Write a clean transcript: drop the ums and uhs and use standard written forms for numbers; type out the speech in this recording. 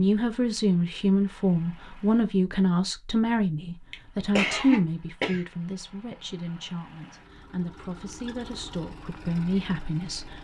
You have resumed human form. One of you can ask to marry me, that I too may be freed from this wretched enchantment, and the prophecy that a stork would bring me happiness